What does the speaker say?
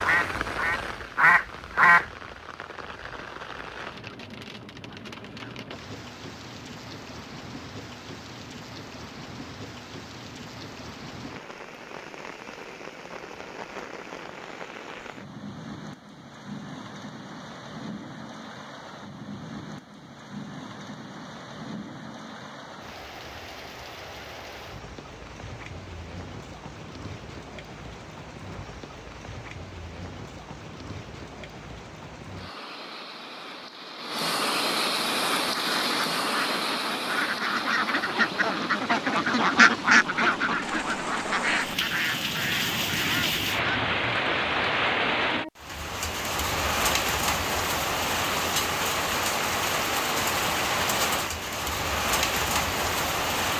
(no speech)